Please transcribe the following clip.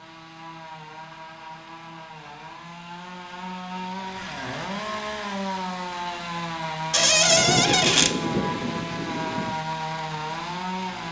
(no speech)